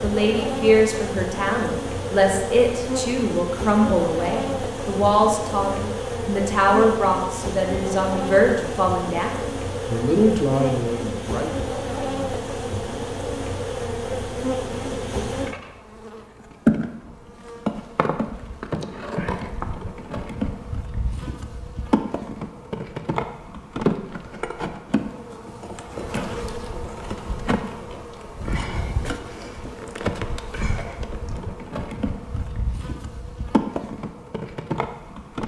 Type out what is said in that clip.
The lady fears for her town, lest it, too, will crumble away. The walls totter, and the tower rocks so that it is on the verge of falling down. The little drawing room is bright.